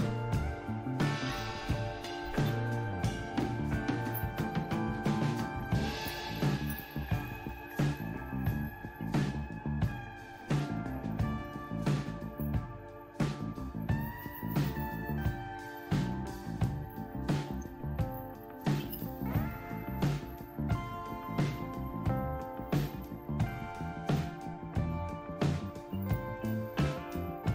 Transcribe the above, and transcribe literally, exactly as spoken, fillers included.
(no speech)